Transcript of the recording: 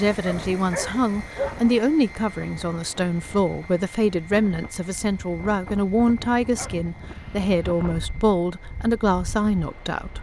evidently once hung, and the only coverings on the stone floor were the faded remnants of a central rug and a worn tiger skin, the head almost bald, and a glass eye knocked out.